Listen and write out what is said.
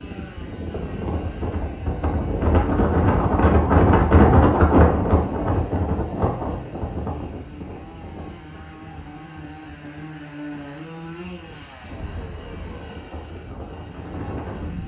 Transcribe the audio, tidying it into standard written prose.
(no speech)